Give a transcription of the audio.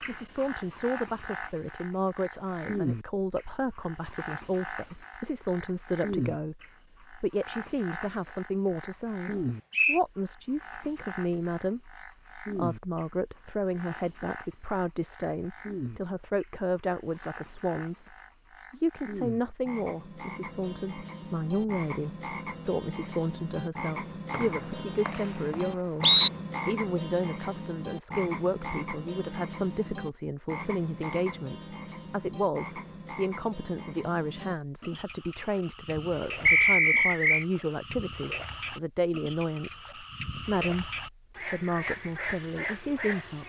Mrs. Thornton saw the battle spirit in Margaret's eyes, and it called up her combativeness also. Mrs. Thornton stood up to go, but yet she seemed to have something more to say. "What must you think of me, madam?" asked Margaret, throwing her head back with proud disdain, till her throat curved outwards like a swan's. "You can say nothing more, Mrs. Thornton." "My young lady," thought Mrs. Thornton to herself, "you've a pretty good temper of your own." Even with his own accustomed and skilled workpeople he would have had some difficulty in fulfilling his engagements. As it was, the incompetence of the Irish hands, who had to be trained to their work at a time requiring unusual activity, was a daily annoyance. "Madam," said Margaret more steadily, "it is insult